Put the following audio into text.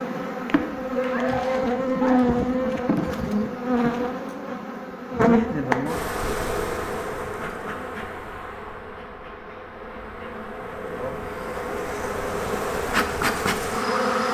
(no speech)